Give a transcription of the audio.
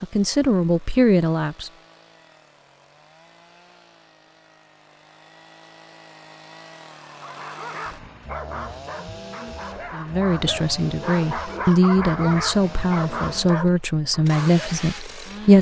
A considerable period elapsed. In a very distressing degree. Indeed, at once so powerful, so virtuous and magnificent,